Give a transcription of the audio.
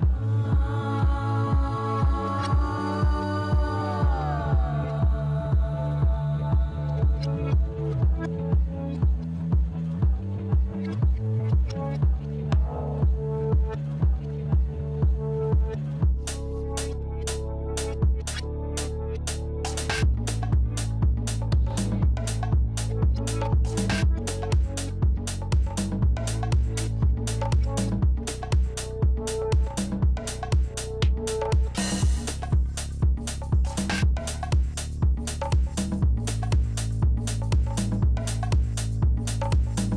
(no speech)